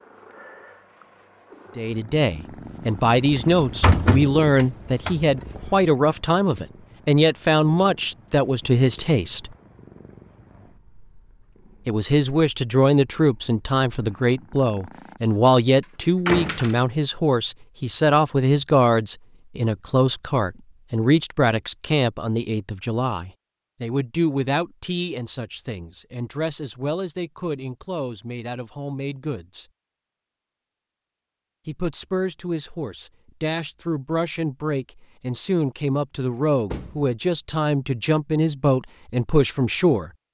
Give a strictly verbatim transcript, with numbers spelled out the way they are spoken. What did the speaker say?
day to day. And by these notes, we learn that he had quite a rough time of it, and yet found much that was to his taste. It was his wish to join the troops in time for the great blow, and while yet too weak to mount his horse, he set off with his guards in a close cart and reached Braddock's camp on the eighth of July. They would do without tea and such things, and dress as well as they could in clothes made out of homemade goods. He put spurs to his horse, dashed through brush and brake, and soon came up to the rogue, who had just time to jump in his boat and push from shore.